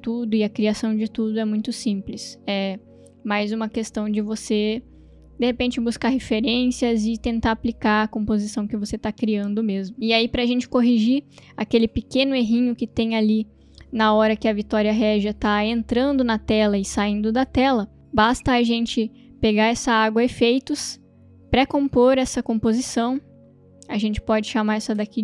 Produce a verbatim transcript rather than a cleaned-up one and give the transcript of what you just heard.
tudo e a criação de tudo é muito simples. É mais uma questão de você, de repente, buscar referências e tentar aplicar a composição que você está criando mesmo. E aí, pra gente corrigir aquele pequeno errinho que tem ali na hora que a Vitória Régia está entrando na tela e saindo da tela, basta a gente pegar essa água efeitos, pré-compor essa composição. A gente pode chamar essa daqui